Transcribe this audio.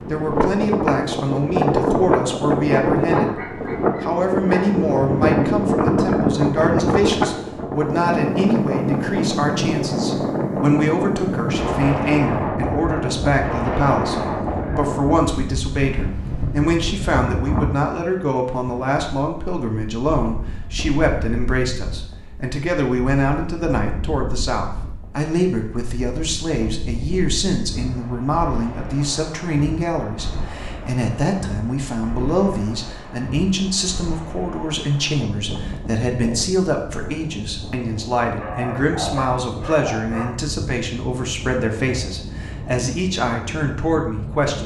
There were plenty of blacks on Omin to thwart us were we apprehended. However many more might come from the temples and gardens of Ishus would not in any way decrease our chances. When we overtook her, she feigned anger and ordered us back to the palace. But for once we disobeyed her, and when she found that we would not let her go upon the last long pilgrimage alone, she wept and embraced us, and together we went out into the night toward the south. I labored with the other slaves a year since in the remodeling of these subterranean galleries, and at that time we found below these an ancient system of corridors and chambers that had been sealed up for ages. Minions lighted, and grim smiles of pleasure and anticipation overspread their faces, as each eye turned toward me, questioning.